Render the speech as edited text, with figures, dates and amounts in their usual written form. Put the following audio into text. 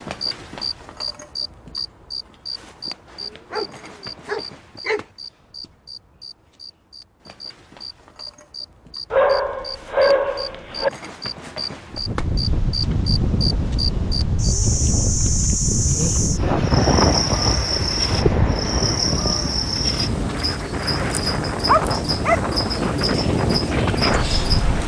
(no speech)